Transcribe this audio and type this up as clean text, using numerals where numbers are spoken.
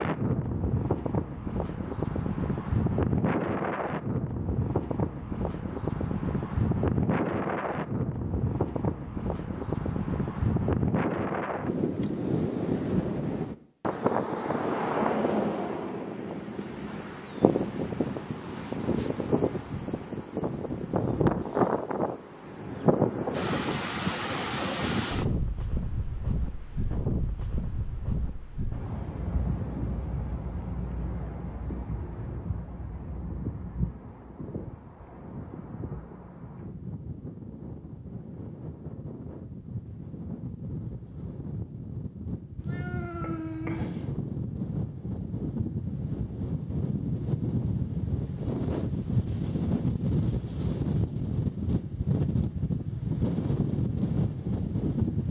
(no speech)